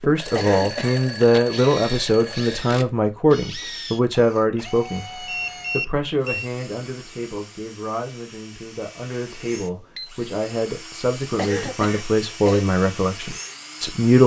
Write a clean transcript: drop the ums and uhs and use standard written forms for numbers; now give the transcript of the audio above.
First of all came the little episode from the time of my courting, of which I have already spoken. The pressure of a hand under the table gave rise in the dream to the under the table, which I had subsequently to find a place for in my recollection. Mutile